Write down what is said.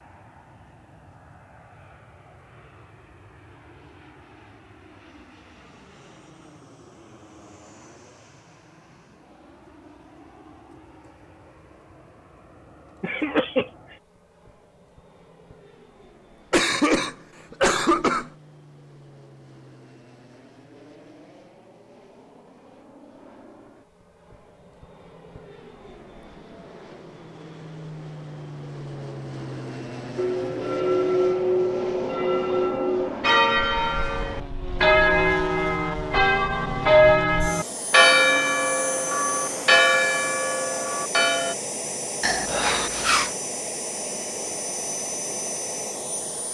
(no speech)